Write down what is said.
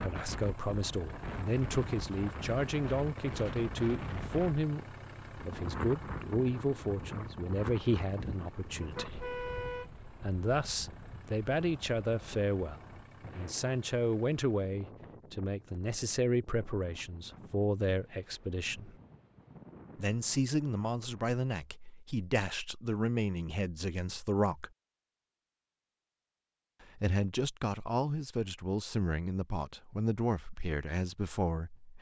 Carrasco promised all, and then took his leave, charging Don Quixote to inform him of his good or evil fortunes whenever he had an opportunity. And thus they bade each other farewell, and Sancho went away to make the necessary preparations for their expedition. Then seizing the monster by the neck, he dashed the remaining heads against the rock. It had just got all his vegetables simmering in the pot when the dwarf appeared as before,